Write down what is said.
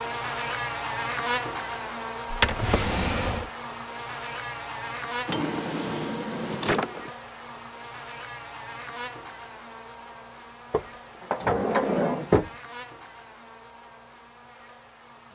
(no speech)